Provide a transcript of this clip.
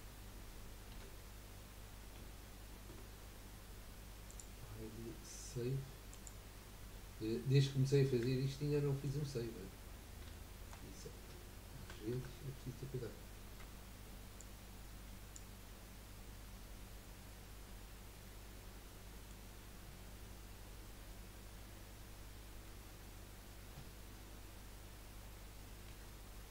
Save. Desde que comecei a fazer isto ainda não fiz um save. Isso, às vezes é preciso ter cuidado.